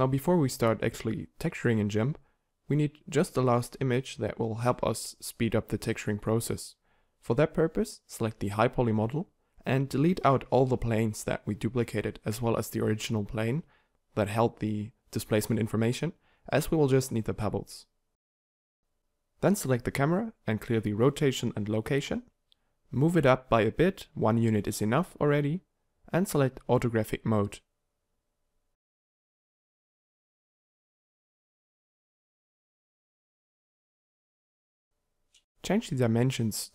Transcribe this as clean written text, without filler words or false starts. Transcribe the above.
Now before we start actually texturing in GIMP, we need just the last image that will help us speed up the texturing process. For that purpose, select the high poly model and delete out all the planes that we duplicated as well as the original plane that held the displacement information, as we will just need the pebbles. Then select the camera and clear the rotation and location. Move it up by a bit, 1 unit is enough already, and select orthographic mode. Change the dimensions